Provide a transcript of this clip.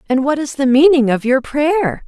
And what is the meaning of your prayer?